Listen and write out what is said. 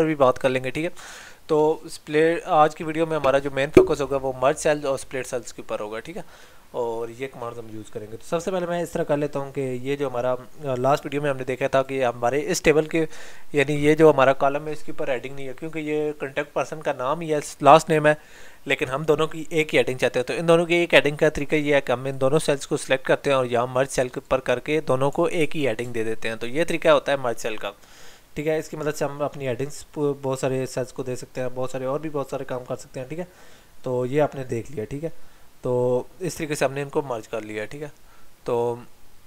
भी बात कर लेंगे, ठीक है। तो आज की वीडियो में हमारा जो मेन फोकस होगा वो मर्ज सेल्स और स्प्लिट सेल्स के ऊपर होगा, ठीक है। और ये कमांड हम यूज़ करेंगे। तो सबसे पहले मैं इस तरह कर लेता हूँ कि ये जो हमारा लास्ट वीडियो में हमने देखा था कि हमारे इस टेबल के यानी ये जो हमारा कॉलम है इसके ऊपर हेडिंग नहीं है, क्योंकि ये कॉन्टैक्ट पर्सन का नाम ही है, लास्ट नेम है, लेकिन हम दोनों की एक ही हेडिंग चाहते हैं। तो इन दोनों की एक हेडिंग का तरीका ये है कि हम इन दोनों सेल्स को सिलेक्ट करते हैं और यहाँ मर्ज सेल के ऊपर करके दोनों को एक ही हेडिंग दे देते हैं। तो ये तरीका होता है मर्ज सेल का, ठीक है। इसकी मदद से हम अपनी हेडिंग्स बहुत सारे सेल्स को दे सकते हैं, बहुत सारे काम कर सकते हैं, ठीक है। तो ये आपने देख लिया, ठीक है। तो इस तरीके से हमने इनको मर्ज कर लिया, ठीक है। तो